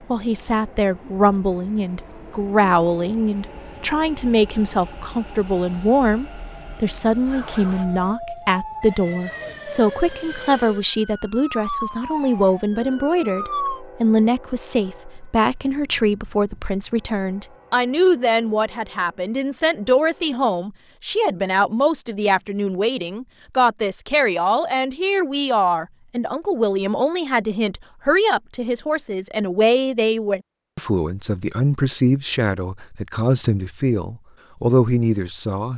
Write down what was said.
while he sat there grumbling and growling and trying to make himself comfortable and warm, there suddenly came a knock at the door. So quick and clever was she that the blue dress was not only woven but embroidered, and Lynette was safe back in her tree before the prince returned. I knew then what had happened and sent Dorothy home. She had been out most of the afternoon waiting, got this carryall, and here we are. And Uncle William only had to hint, "Hurry up," to his horses, and away they went. Influence of the unperceived shadow that caused him to feel, although he neither saw